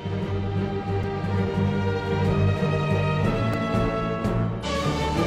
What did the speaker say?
(no speech)